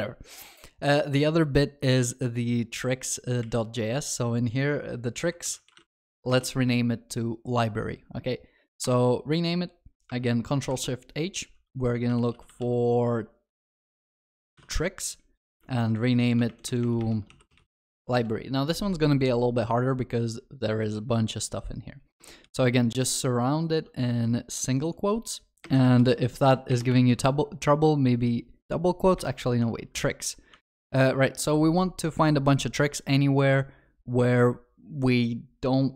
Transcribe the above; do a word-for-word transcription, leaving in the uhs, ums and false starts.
Uh, the other bit is the tricks.js. Uh, so in here, the tricks, let's rename it to library. Okay, so rename it again, Control Shift H. We're gonna look for tricks and rename it to library. Now this one's gonna be a little bit harder because there is a bunch of stuff in here. So again, just surround it in single quotes. And if that is giving you trouble, maybe double quotes. Actually, no, wait, tricks. Uh, right, so we want to find a bunch of tricks anywhere where we don't